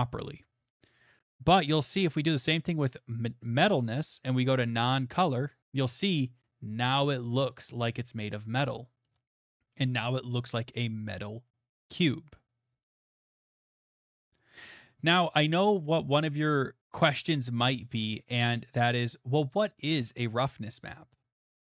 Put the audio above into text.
properly. But you'll see if we do the same thing with metalness and we go to non-color, you'll see now it looks like it's made of metal. And now it looks like a metal cube. Now, I know what one of your questions might be, and that is, well, what is a roughness map?